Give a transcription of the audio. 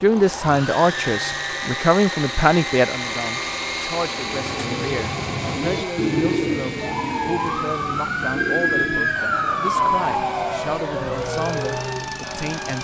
During this time the archers, recovering from the panic they had undergone, charged the aggressors' rear, and regularly built slowly, overthrew and knocked down all that opposed them. This cry, shouted with an ensemble, obtained